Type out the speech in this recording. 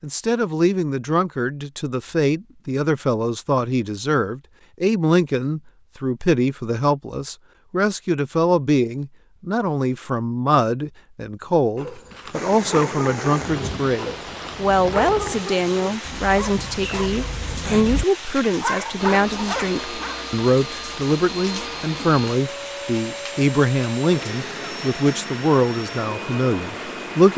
Instead of leaving the drunkard to the fate the other fellows thought he deserved, Abe Lincoln, through pity for the helpless, rescued a fellow being not only from mud and cold, but also from a drunkard's grave. "Well, well," said Daniel, rising to take leave, with unusual prudence as to the amount of his drink. And wrote deliberately and firmly the Abraham Lincoln with which the world is now familiar.